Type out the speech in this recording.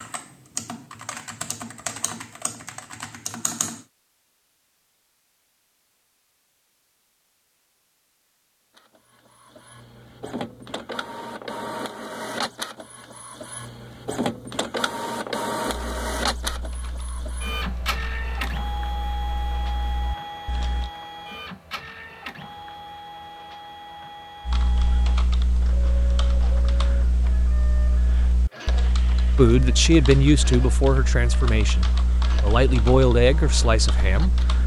Food that she had been used to before her transformation. A lightly boiled egg or slice of ham,